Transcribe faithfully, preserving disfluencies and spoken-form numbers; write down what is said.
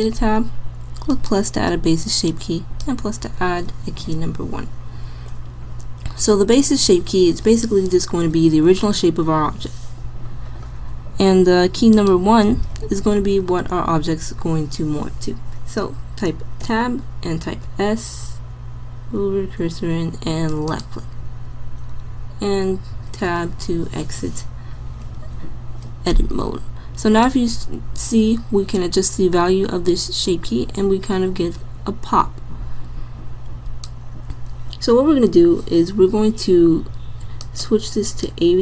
Data tab, click plus to add a basis shape key, and plus to add a key number one. So the basis shape key is basically just going to be the original shape of our object. And the key number one is going to be what our object's going to morph to. So type tab and type S, move the cursor in and left click. And tab to exit edit mode. So now if you see, we can adjust the value of this shape key and we kind of get a pop. So what we're going to do is we're going to switch this to A V